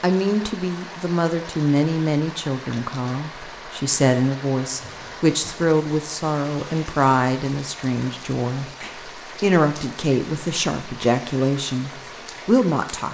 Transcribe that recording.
"I mean to be the mother to many, many children, Carl," she said in a voice which thrilled with sorrow and pride and a strange joy. Interrupted Kate with a sharp ejaculation. "We'll not talk